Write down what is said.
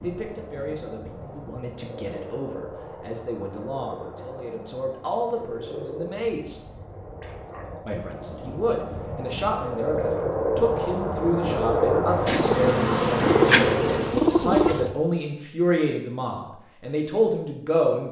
They picked up various other people who wanted to get it over as they went along until they had absorbed all the persons in the maze. My friend said he would, and the shopman thereupon took him through the shop and up the staircase by the window, a sight that only infuriated the mob, and they told him to go and